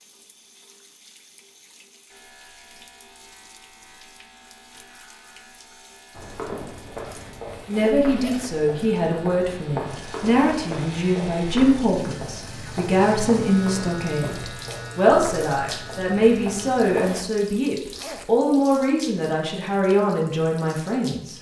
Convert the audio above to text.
Never he did so, he had a word for me. Narrative resumed by Jim Hawkins, The Garrison in the Stockade. Well, said I, that may be so, and so be it. All the more reason that I should hurry on and join my friends.